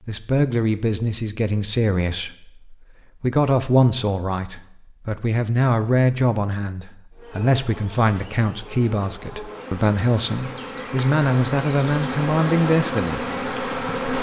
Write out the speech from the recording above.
This burglary business is getting serious. We got off once all right, but we have now a rare job on hand. Unless we can find the Count's key basket. Van Helsing. His manner was that of a man commanding destiny.